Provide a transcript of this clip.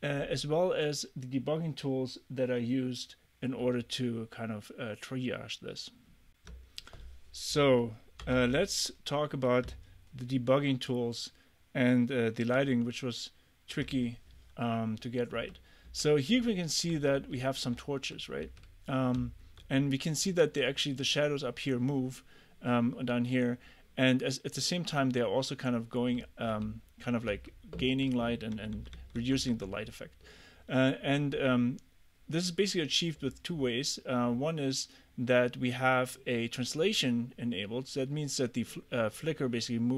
as well as the debugging tools that are used in order to kind of triage this. So let's talk about the debugging tools and the lighting, which was tricky to get right. So here we can see that we have some torches, right? And we can see that the shadows up here move down here, and at the same time they are also kind of going kind of like gaining light and reducing the light effect. This is basically achieved with two ways. One is that we have a translation enabled, so that means that the flicker basically moves